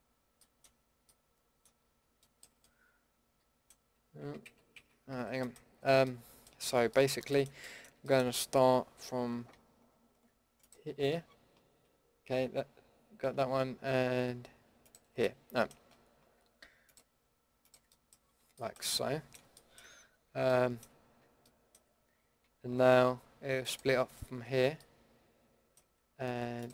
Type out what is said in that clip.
Hang on. So basically, I'm going to start from here. Okay, got that one, and here. Like so. And now it'll split off from here, and